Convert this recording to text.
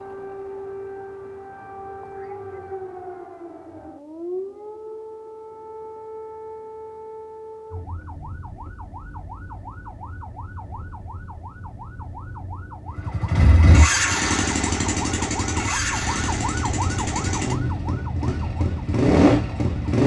(no speech)